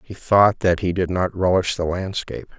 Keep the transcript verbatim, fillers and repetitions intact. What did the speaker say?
He thought that he did not relish the landscape.